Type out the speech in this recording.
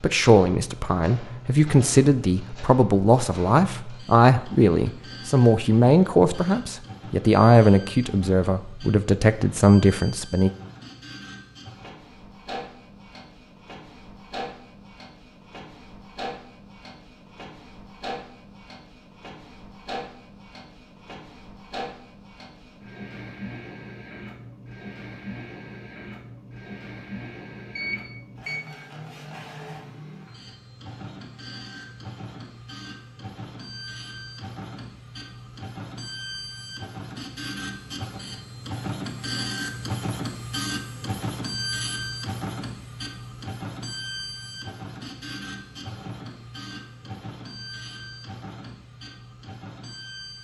But surely, Mr. Pine, have you considered the probable loss of life? Aye, really. Some more humane course, perhaps? Yet the eye of an acute observer would have detected some difference beneath.